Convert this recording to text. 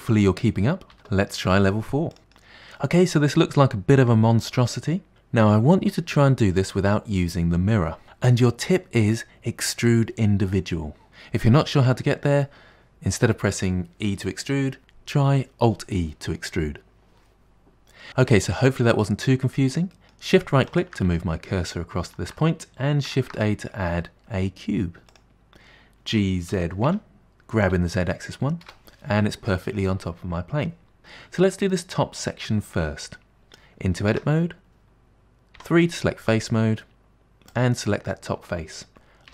Hopefully you're keeping up. Let's try level 4. Okay, so this looks like a bit of a monstrosity. Now I want you to try and do this without using the mirror. And your tip is extrude individual. If you're not sure how to get there, instead of pressing E to extrude, try Alt-E to extrude. Okay, so hopefully that wasn't too confusing. Shift right click to move my cursor across to this point, and Shift A to add a cube. GZ1, grabbing the Z-axis one, and it's perfectly on top of my plane. So let's do this top section first. Into edit mode, 3 to select face mode, and select that top face.